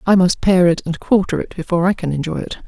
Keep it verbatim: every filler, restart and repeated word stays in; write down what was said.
I must pare it and quarter it before I can enjoy it.